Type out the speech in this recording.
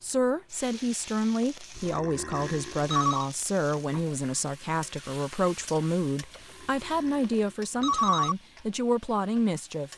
"Sir," said he sternly. He always called his brother-in-law "sir" when he was in a sarcastic or reproachful mood. "I've had an idea for some time that you were plotting mischief.